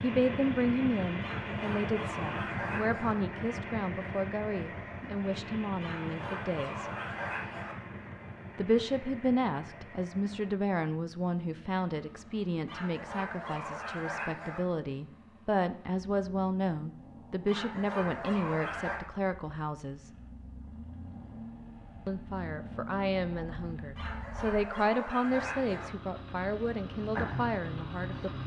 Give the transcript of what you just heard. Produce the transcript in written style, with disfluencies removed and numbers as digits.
He bade them bring him in, and they did so, whereupon he kissed ground before Gharib, and wished him on in length of days. The bishop had been asked, as Mr. de Baron was one who found it expedient to make sacrifices to respectability, but, as was well known, the bishop never went anywhere except to clerical houses. And fire, for I am an hungered. So they cried upon their slaves, who brought firewood and kindled a fire in the heart of the